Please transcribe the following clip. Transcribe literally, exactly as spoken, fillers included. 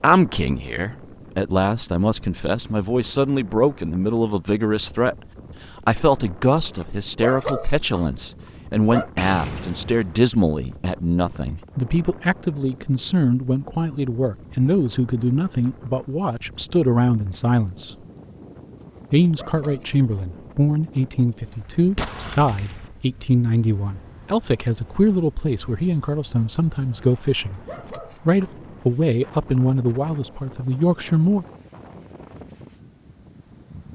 "I'm king here." At last, I must confess, my voice suddenly broke in the middle of a vigorous threat. I felt a gust of hysterical petulance, and went aft and stared dismally at nothing. The people actively concerned went quietly to work, and those who could do nothing but watch stood around in silence. James Cartwright Chamberlain, born eighteen fifty-two, died eighteen ninety-one. Elphick has a queer little place where he and Cardlestone sometimes go fishing, right away up in one of the wildest parts of the Yorkshire moor.